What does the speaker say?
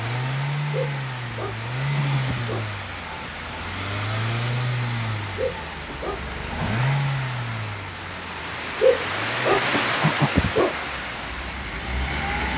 (no speech)